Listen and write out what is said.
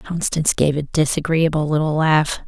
Constance gave a disagreeable little laugh.